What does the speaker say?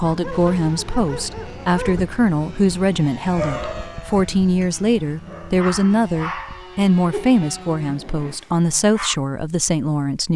called it Gorham's Post, after the colonel whose regiment held it. 14 years later, there was another and more famous Gorham's Post on the south shore of the St. Lawrence,